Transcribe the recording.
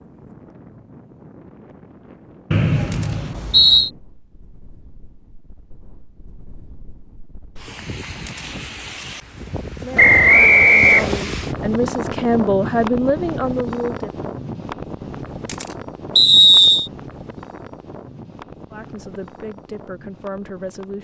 Mary Potter and Nellie and Mrs. Campbell had been living on the little blackness of the Big Dipper confirmed her resolution.